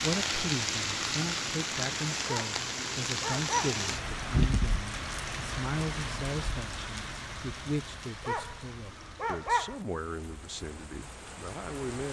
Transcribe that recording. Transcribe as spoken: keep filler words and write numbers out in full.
What a pity he cannot take back instead was a thanksgiving for time gone, the smiles of satisfaction with which their books were read. Somewhere in the vicinity, the highwaymen